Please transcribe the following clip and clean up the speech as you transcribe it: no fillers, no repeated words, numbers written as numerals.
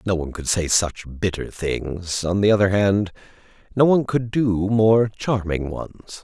No one could say such bitter things. On the other hand, no one could do more charming ones.